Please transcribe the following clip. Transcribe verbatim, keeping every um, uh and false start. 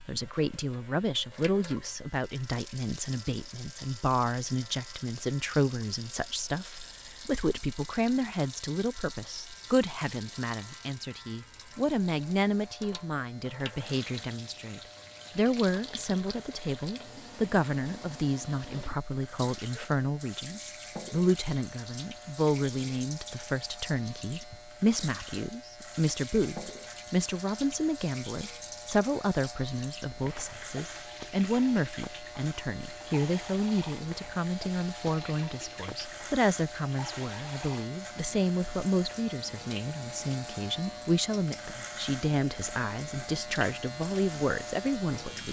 There's a great deal of rubbish of little use about indictments and abatements and bars and ejectments and trovers and such stuff, with which people cram their heads to little purpose." "Good heavens, madam," answered he, "what a magnanimity of mind did her behaviour demonstrate!" There were assembled at the table the governor of these not improperly called infernal regions, the lieutenant governor, vulgarly named the first turnkey, Miss Matthews, Mister Booth, Mister Robinson the gambler, several other prisoners of both sexes, and one Murphy, an attorney. Here they fell immediately to commenting on the foregoing discourse, but as their comments were, I believe, the same with what most readers have made on the same occasion, we shall omit them. She damned his eyes, and discharged a volley of words, every one of which we